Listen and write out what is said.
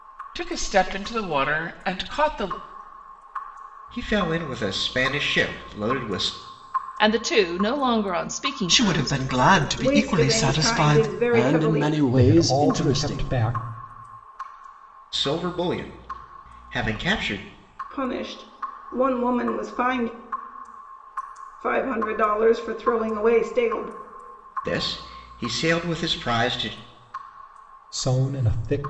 took a step into the water and caught the... He fell in with a Spanish ship loaded with... And the two, no longer on speaking terms... She would have been glad to be equally satisfied, and in many ways interesting. Back. Silver bullion. Having captured... Punished. One woman was fined $500 for throwing away stale... This, he sailed with his prize to... Sewn in a thick